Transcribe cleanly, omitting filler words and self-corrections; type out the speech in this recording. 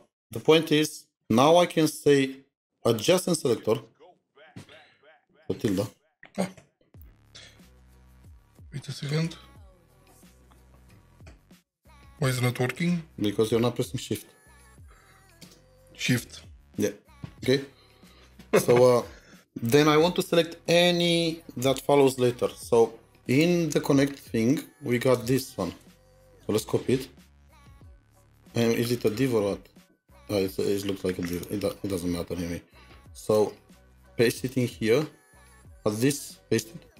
the point is, now I can say adjacent selector. Tilde. Wait a second. Why is it not working? Because you're not pressing shift. Shift. Yeah. Okay. So then I want to select any that follows later. So in the connect thing, we got this one. So let's copy it. And is it a div or what? It looks like a div. It doesn't matter anyway. So paste it in here. This paste it.